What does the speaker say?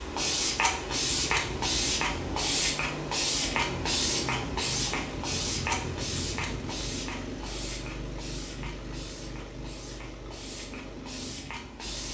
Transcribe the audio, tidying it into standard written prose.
(no speech)